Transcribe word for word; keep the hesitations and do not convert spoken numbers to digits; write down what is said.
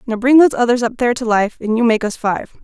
Now bring those others up there to life, and you make us five.